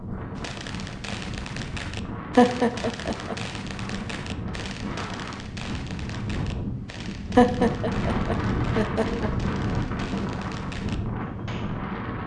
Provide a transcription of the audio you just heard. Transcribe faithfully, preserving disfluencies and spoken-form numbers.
(no speech)